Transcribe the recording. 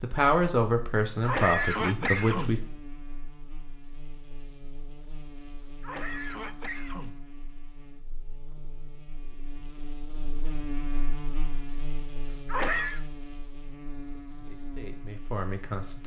The powers over person and property, of which we state may form a constitution.